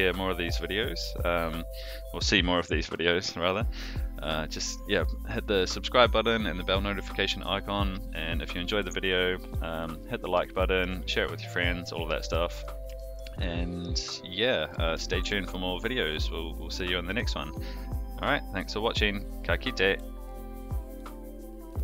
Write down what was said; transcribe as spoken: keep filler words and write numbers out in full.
hear more of these videos, um, or see more of these videos rather, uh, just yeah, hit the subscribe button and the bell notification icon. And if you enjoyed the video, um, hit the like button, share it with your friends, all of that stuff. And yeah, uh, stay tuned for more videos. We'll, we'll see you on the next one. Alright, thanks for watching. Ka kite.